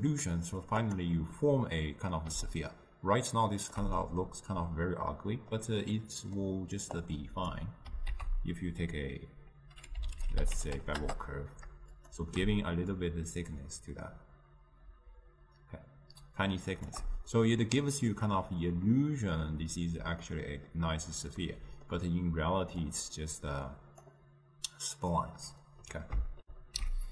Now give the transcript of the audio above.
solution. So finally you form a kind of a sphere. Right now this kind of looks kind of very ugly, but it will just be fine if you take a, let's say, bevel curve. So giving a little bit of thickness to that. Okay, tiny thickness. So it gives you kind of the illusion this is actually a nice sphere, but in reality it's just splines. Okay.